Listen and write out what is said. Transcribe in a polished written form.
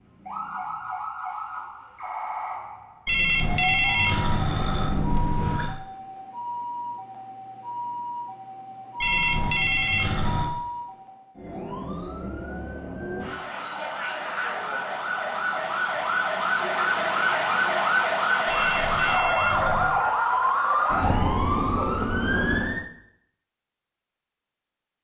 (no speech)